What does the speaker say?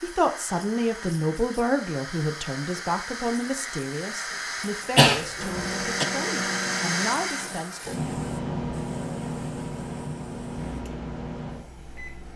He thought suddenly of the noble burglar who had turned his back upon the mysterious, nefarious Tony of the Tree, and now dispensed